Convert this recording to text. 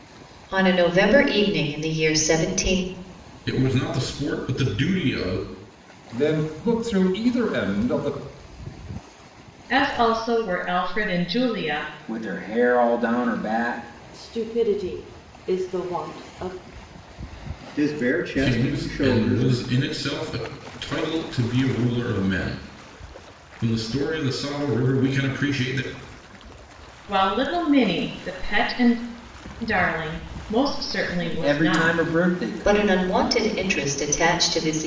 On a November evening in the year 17... It was not the sport, but the duty of... Then look through either end of the... As also were Alfred and Julia. With her hair all down her back. Stupidity is the want of... His bare chest and shoulders was in itself a title to be a ruler of men. From the story of the Saddle River, we can appreciate that. While little Minnie, the pet and darling, most certainly was every not. Time her birthday. But an unwanted interest attached to this